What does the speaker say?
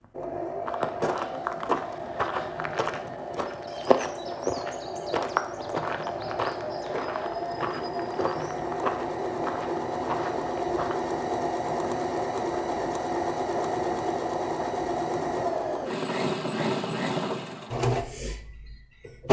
(no speech)